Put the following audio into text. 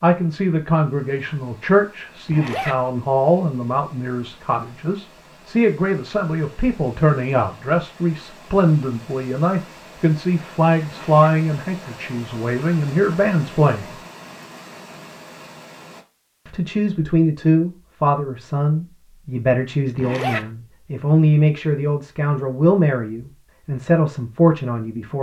I can see the Congregational Church, see the Town Hall and the Mountaineers' cottages, see a great assembly of people turning out, dressed resplendently, and I can see flags flying and handkerchiefs waving and hear bands playing. To choose between the two, father or son, you better choose the old man. If only you make sure the old scoundrel will marry you and settle some fortune on you before